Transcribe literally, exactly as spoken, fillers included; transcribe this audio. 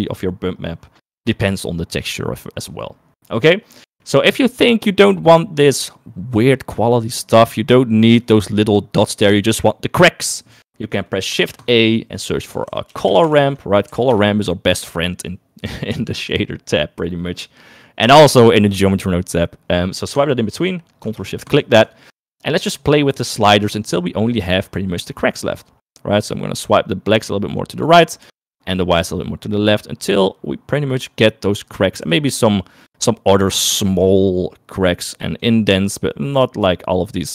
of your bump map depends on the texture of, as well. Okay, so if you think you don't want this weird quality stuff, you don't need those little dots there, you just want the cracks, you can press Shift A and search for a color ramp, right? Color ramp is our best friend in, in the shader tab, pretty much. And also in the geometry node tab. Um, so swipe that in between, Control Shift, click that. And let's just play with the sliders until we only have pretty much the cracks left. Right, so I'm going to swipe the blacks a little bit more to the right and the whites a little bit more to the left until we pretty much get those cracks and maybe some some other small cracks and indents, but not like all of these